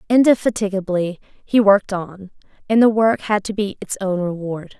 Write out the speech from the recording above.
Indefatigably, he worked on, and the work had to be its own reward.